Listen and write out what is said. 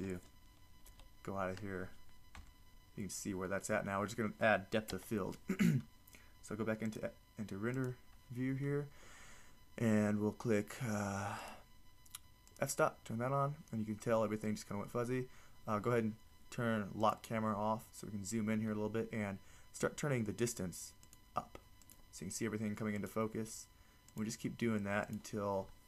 you go out of here, you can see where that's at now. We're just going to add depth of field. So go back into render view here, and we'll click f-stop, turn that on, and you can tell everything just kind of went fuzzy. Go ahead and turn lock camera off so we can zoom in here a little bit and start turning the distance up so you can see everything coming into focus. We just keep doing that until